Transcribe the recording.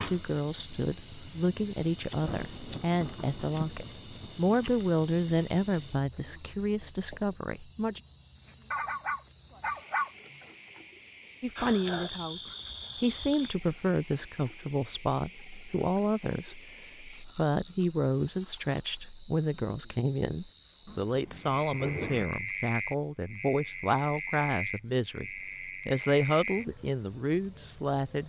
two girls stood looking at each other and at the locket, more bewildered than ever by this curious discovery. Much be funny in this house. He seemed to prefer this comfortable spot to all others, but he rose and stretched when the girls came in. The late Solomon's harem cackled and voiced loud cries of misery as they huddled in the rude slatted